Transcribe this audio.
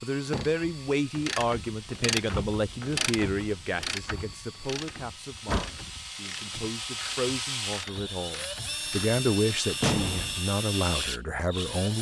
There is a very weighty argument depending on the molecular theory of gases against the polar caps of Mars being composed of frozen water at all. Began to wish that she had not allowed her to have her own